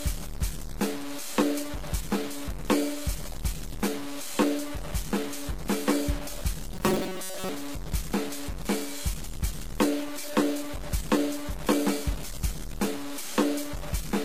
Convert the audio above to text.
(no speech)